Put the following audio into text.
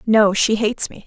No, she hates me.